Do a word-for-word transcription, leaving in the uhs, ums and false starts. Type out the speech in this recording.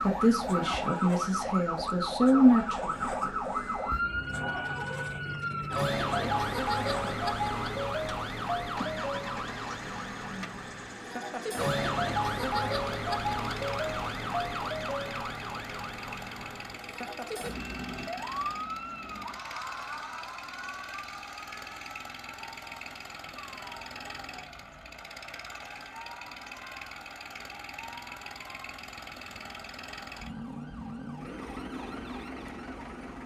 But this wish of Missus Hale's was so natural.